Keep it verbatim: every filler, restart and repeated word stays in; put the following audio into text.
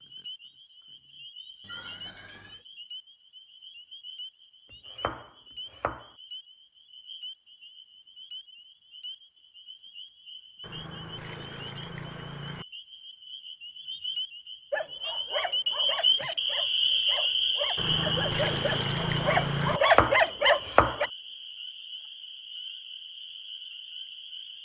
(no speech)